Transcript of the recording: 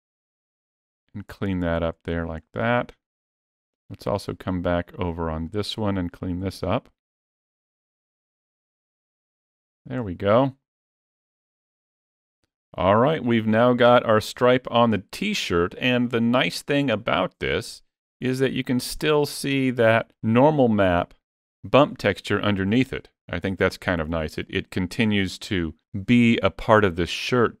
And clean that up there like that. Let's also come back over on this one and clean this up. There we go. All right, we've now got our stripe on the t-shirt, and the nice thing about this is that you can still see that normal map bump texture underneath it. I think that's kind of nice. It continues to be a part of the shirt